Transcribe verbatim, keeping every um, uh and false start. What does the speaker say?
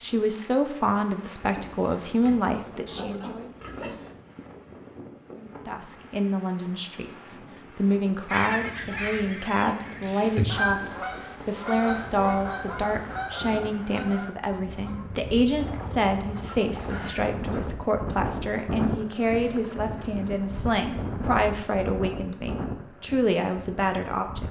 She was so fond of the spectacle of human life that she enjoyed dusk in the London streets. The moving crowds, the hurrying cabs, the lighted shops, the flaring stalls, the dark, shining dampness of everything. The agent said his face was striped with court plaster, and he carried his left hand in a sling. A cry of fright awakened me. Truly, I was a battered object.